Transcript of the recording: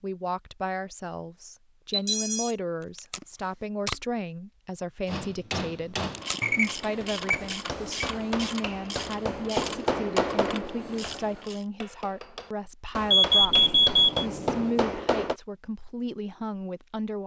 We walked by ourselves, genuine loiterers, stopping or straying as our fancy dictated. In spite of everything, this strange man hadn't yet succeeded in completely stifling his heart. Pile of rocks, these smooth heights were completely hung with underwater